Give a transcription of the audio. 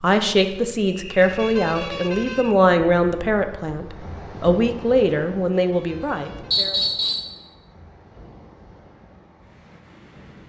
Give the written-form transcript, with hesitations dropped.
I shake the seeds carefully out and leave them lying round the parent plant. A week later, when they will be ripe,